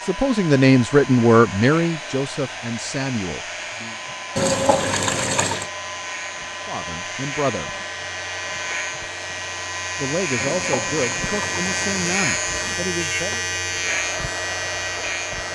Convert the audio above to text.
Supposing the names written were Mary, Joseph, and Samuel, father and brother. The leg is also good cooked in the same manner, but it is better.